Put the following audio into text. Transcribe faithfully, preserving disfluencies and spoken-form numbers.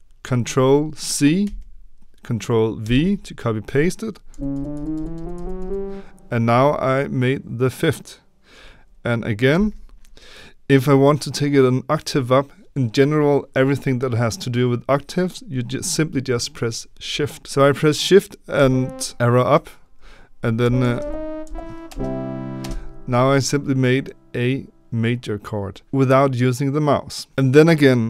Control C, Control V to copy paste it. And now I made the fifth. And again, if I want to take it an octave up, in general, everything that has to do with octaves, you just simply just press Shift. So I press Shift and arrow up, and then uh, now I simply made a major chord without using the mouse. And then again,